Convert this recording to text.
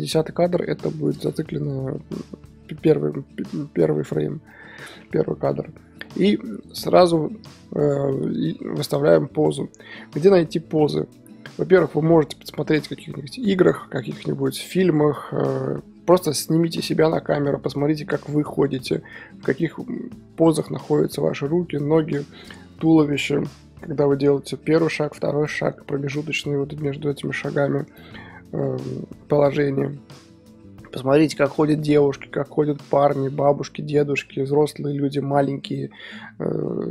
10-й кадр это будет зациклено первый фрейм, первый кадр. И сразу выставляем позу. Где найти позы? Во-первых, вы можете посмотреть в каких-нибудь играх, каких-нибудь фильмах. Просто снимите себя на камеру, посмотрите, как вы ходите, в каких позах находятся ваши руки, ноги, туловище. Когда вы делаете первый шаг, второй шаг, промежуточный вот между этими шагами положение. Посмотрите, как ходят девушки, как ходят парни, бабушки, дедушки, взрослые люди, маленькие,